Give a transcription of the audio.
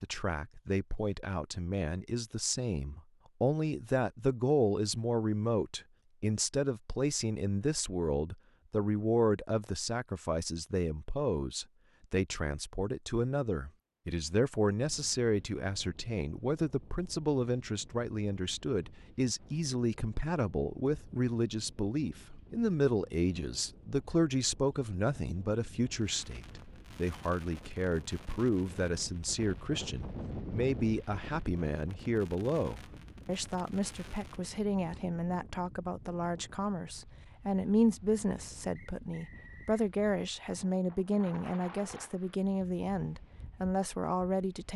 The track they point out to man is the same, only that the goal is more remote. Instead of placing in this world the reward of the sacrifices they impose, they transport it to another. It is therefore necessary to ascertain whether the principle of interest rightly understood is easily compatible with religious belief. In the Middle Ages, the clergy spoke of nothing but a future state. They hardly cared to prove that a sincere Christian may be a happy man here below. I thought Mr. Peck was hitting at him in that talk about the large commerce, and it means business, said Putney. Brother Garish has made a beginning, and I guess it's the beginning of the end, unless we're all ready to take